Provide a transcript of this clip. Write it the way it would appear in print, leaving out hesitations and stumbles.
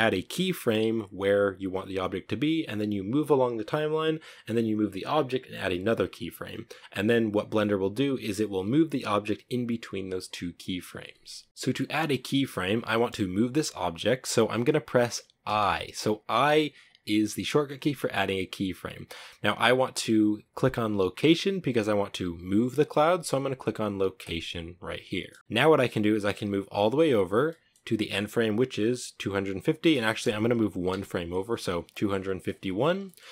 add a keyframe where you want the object to be, and then you move along the timeline, and then you move the object and add another keyframe. And then what Blender will do is it will move the object in between those two keyframes. So to add a keyframe, I want to move this object, so I'm going to press I. So I is the shortcut key for adding a keyframe. Now I want to click on location because I want to move the cloud, so I'm going to click on location right here. Now what I can do is I can move all the way over to the end frame, which is 250, and actually I'm going to move one frame over, so 251.